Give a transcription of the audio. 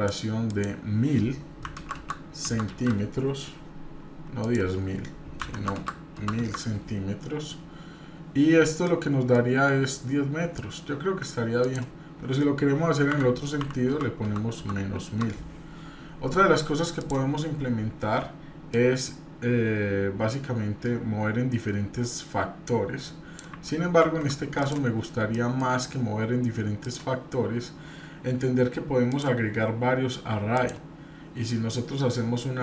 de 1000 centímetros, no 10.000, sino 1000 centímetros, y esto lo que nos daría es 10 metros. Yo creo que estaría bien, pero si lo queremos hacer en el otro sentido le ponemos menos 1000. Otra de las cosas que podemos implementar es básicamente mover en diferentes factores. Sin embargo, en este caso me gustaría, más que mover en diferentes factores, entender que podemos agregar varios array. Y si nosotros hacemos un